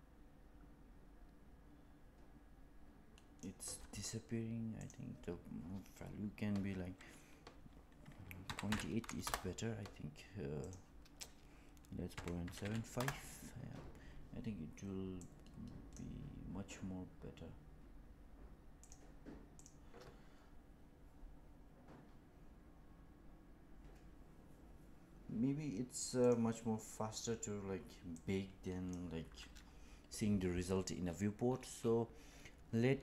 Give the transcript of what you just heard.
it's disappearing. I think the value can be like 0.8 is better. I think that's 0.75. Yeah, I think it will be much more better. Maybe it's much more faster to like bake than like seeing the result in a viewport. So let's